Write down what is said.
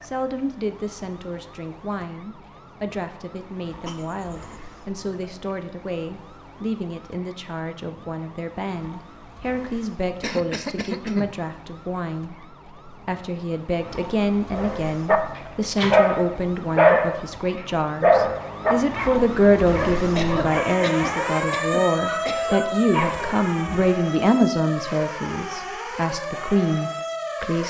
Seldom did the centaurs drink wine. A draught of it made them wild, and so they stored it away, leaving it in the charge of one of their band. Heracles begged Pholus to give him a draught of wine. After he had begged again and again, the centaur opened one of his great jars. "Is it for the girdle given me by Ares, the god of war, that you have come braving the Amazons, Heracles?" asked the queen. "Please